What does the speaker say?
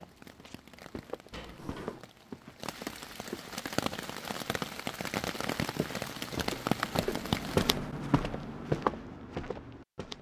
(no speech)